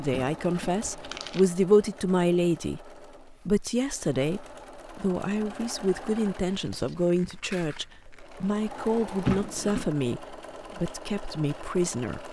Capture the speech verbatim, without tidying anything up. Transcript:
Today, I confess, was devoted to My Lady, but yesterday, though I was with good intentions of going to church, my cold would not suffer me, but kept me prisoner.